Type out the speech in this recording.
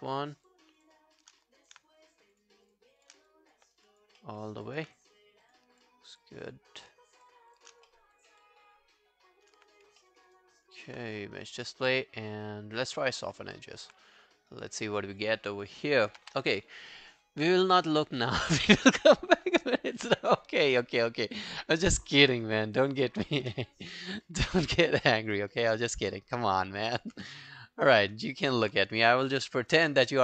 one all the way. Looks good. Okay, mesh display, and let's try soften edges. Let's see what we get over here. Okay, we will not look now. We will come back when it's okay. I'm just kidding, man. Don't get me. Don't get angry, okay? I'm just kidding. Come on, man. All right, you can look at me. I will just pretend that you are